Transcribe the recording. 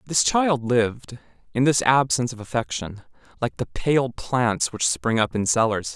This child lived, in this absence of affection, like the pale plants which spring up in cellars.